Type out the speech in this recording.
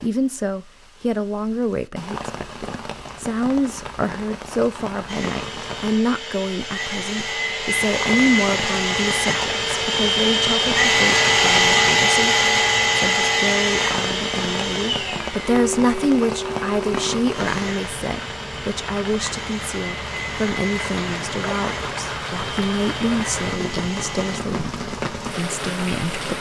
Even so, he had a longer wait than he expected. Sounds are heard so far by night. I am not going, at present, to say any more upon these subjects, because Lady Chelford prefers to find the conversation, such as very odd and lady, but there is nothing which either she or I may say, which I wish to conceal from any friend of Mr. Rolliver's. Walking lightly and slowly down the stairs they went, and staring entered the